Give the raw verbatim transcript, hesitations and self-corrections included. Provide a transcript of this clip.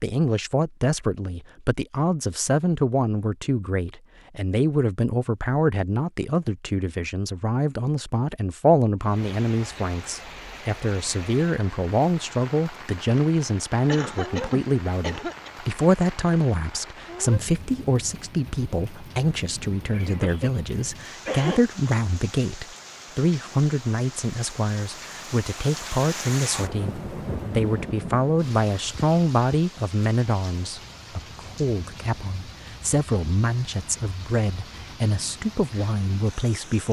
The English fought desperately, but the odds of seven to one were too great, and they would have been overpowered had not the other two divisions arrived on the spot and fallen upon the enemy's flanks. After a severe and prolonged struggle, the Genoese and Spaniards were completely routed. Before that time elapsed, some fifty or sixty people, anxious to return to their villages, gathered round the gate. Three hundred knights and esquires were to take part in the sortie. They were to be followed by a strong body of men-at-arms, a cold capon, several manchets of bread, and a stoup of wine were placed before